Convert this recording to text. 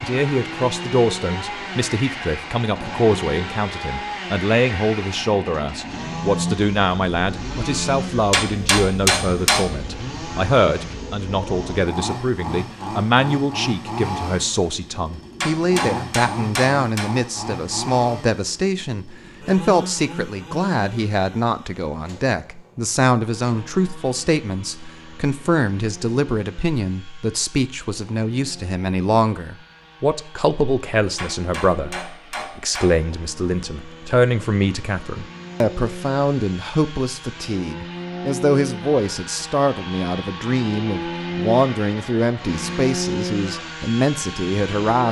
Ere he had crossed the doorstones, Mr. Heathcliff, coming up the causeway, encountered him, and laying hold of his shoulder asked, "What's to do now, my lad?" But his self-love would endure no further torment. I heard, and not altogether disapprovingly, a manual cheek given to her saucy tongue. He lay there, battened down in the midst of a small devastation, and felt secretly glad he had not to go on deck. The sound of his own truthful statements confirmed his deliberate opinion that speech was of no use to him any longer. "What culpable carelessness in her brother!" exclaimed Mr. Linton, turning from me to Catherine. A profound and hopeless fatigue, as though his voice had startled me out of a dream of wandering through empty spaces whose immensity had harassed